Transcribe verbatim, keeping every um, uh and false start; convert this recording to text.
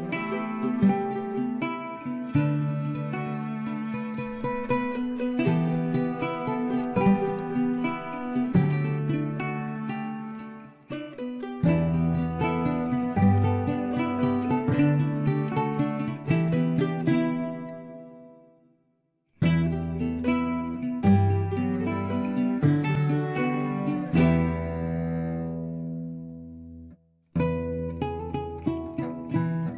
(no speech)